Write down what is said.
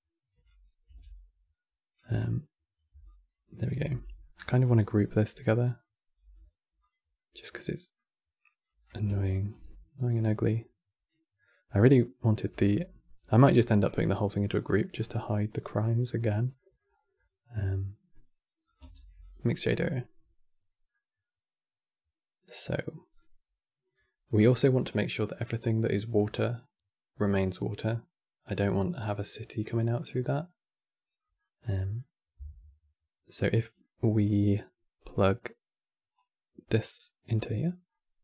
There we go. I kind of want to group this together, just because it's annoying and ugly. I really wanted I might just end up putting the whole thing into a group just to hide the crimes again. Mixed shade area. So we also want to make sure that everything that is water remains water. I don't want to have a city coming out through that. So if we plug this into here,